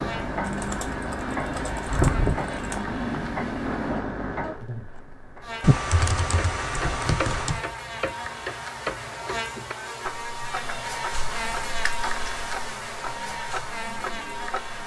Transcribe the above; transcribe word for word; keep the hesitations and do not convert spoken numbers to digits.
(no speech)